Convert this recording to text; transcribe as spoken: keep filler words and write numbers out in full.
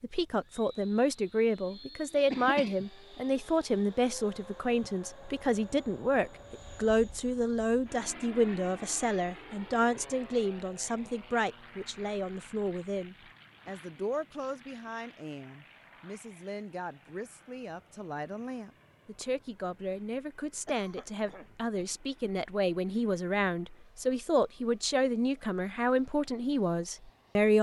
The peacock thought them most agreeable because they admired him, and they thought him the best sort of acquaintance because he didn't work. It glowed through the low, dusty window of a cellar and danced and gleamed on something bright which lay on the floor within. As the door closed behind Anne, Missus Lynn got briskly up to light a lamp. The turkey gobbler never could stand it to have others speak in that way when he was around, so he thought he would show the newcomer how important he was. Very